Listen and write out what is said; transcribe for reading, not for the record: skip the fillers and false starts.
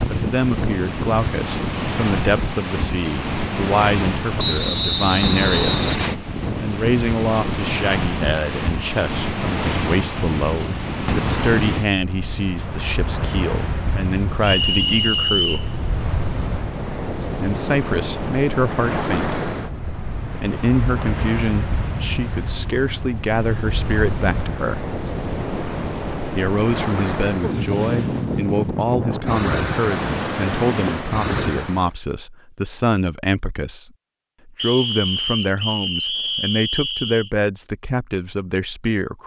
But to them appeared Glaucus, from the depths of the sea, the wise interpreter of divine Nereus, and raising aloft his shaggy head and chest from his waist below, with sturdy hand he seized the ship's keel, and then cried to the eager crew. And Cypris made her heart faint, and in her confusion she could scarcely gather her spirit back to her. He arose from his bed with joy, and woke all his comrades hurriedly, and told them the prophecy of Mopsus, the son of Ampycus, drove them from their homes, and they took to their beds the captives of their spear,